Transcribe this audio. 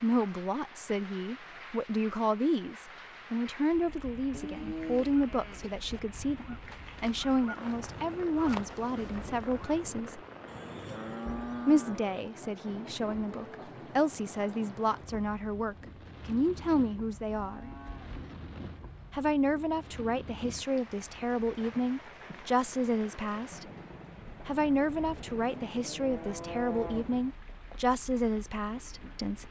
"No blots," said he. "What do you call these?" And he turned over the leaves again, holding the book so that she could see them, and showing that almost every one was blotted in several places. "Miss Day," said he, showing the book, "Elsie says these blots are not her work. Can you tell me whose they are?" Have I nerve enough to write the history of this terrible evening, just as it has passed? Have I nerve enough to write the history of this terrible evening, just as it has passed?